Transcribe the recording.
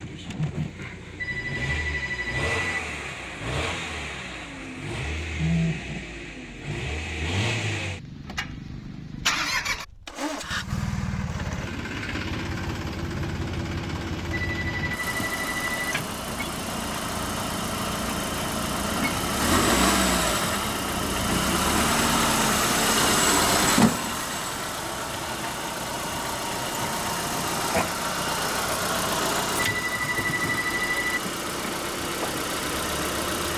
(no speech)